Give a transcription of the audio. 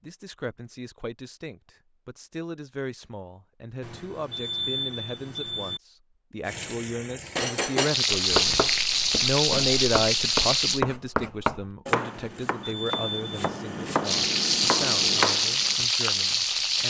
This discrepancy is quite distinct, but still it is very small, and had two objects been in the heavens at once, the actual Uranus and the theoretical Uranus, no unaided eye could possibly have distinguished them or detected that they were other than a single star. The sound, however, in German,